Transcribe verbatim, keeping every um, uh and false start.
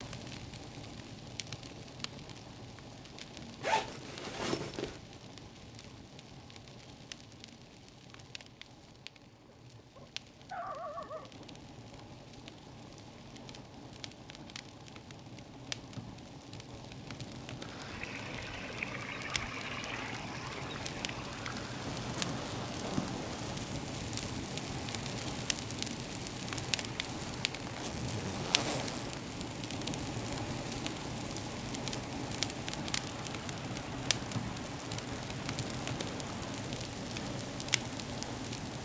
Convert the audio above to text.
(no speech)